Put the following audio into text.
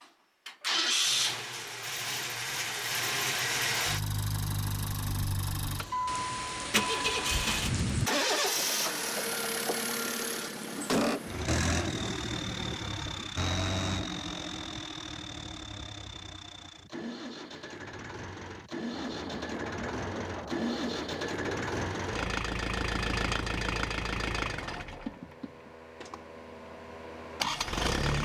(no speech)